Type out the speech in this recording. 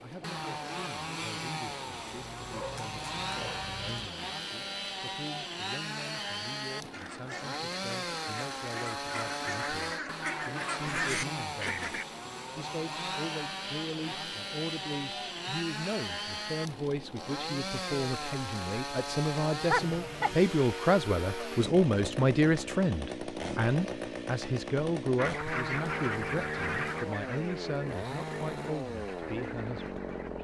I have not yet seen those English teachers who turned themselves into English, but whom the young men from New York and San Francisco who make their way to Glasgow do not seem to admire very much. He spoke always clearly and audibly. He was known for the firm voice with which he would perform occasionally at some of our decimal. Gabriel Crasweller was almost my dearest friend, and as his girl grew up, it was a matter of regret to me that my only son was not quite old enough to be her husband.